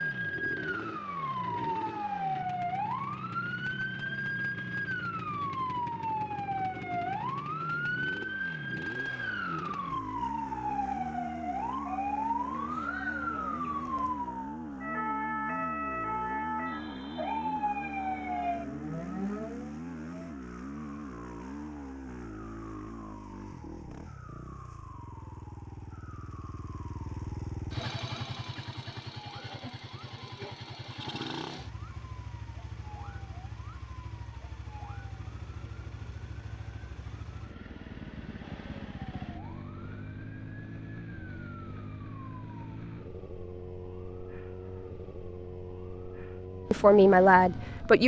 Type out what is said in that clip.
For me, my lad, but you